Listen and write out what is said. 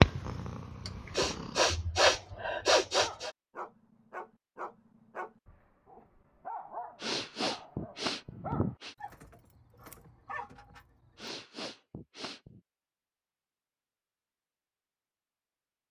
(no speech)